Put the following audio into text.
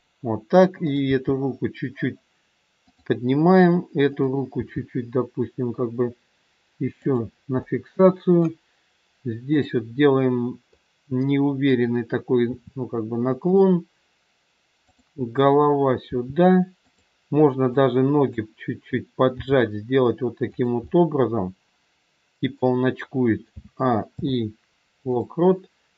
Вот так. И эту руку чуть-чуть поднимаем. Эту руку чуть-чуть, допустим, как бы еще на фиксацию. Здесь вот делаем неуверенный такой, ну как бы наклон. Голова сюда. Можно даже ноги чуть-чуть поджать, сделать вот таким вот образом. И полночкует. И локрот.